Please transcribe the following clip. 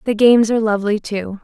The games are lovely too.